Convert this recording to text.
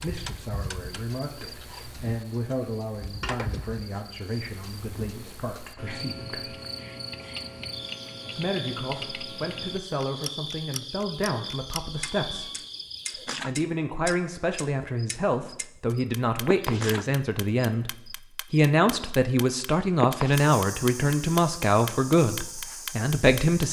Mr. Sauerberry remarked it, and without allowing time for any observation on the good lady's part, proceeded. Medici went to the cellar for something and fell down from the top of the steps. And even inquiring specially after his health, though he did not wait to hear his answer to the end, he announced that he was starting off in an hour to return to Moscow for good, and begged him to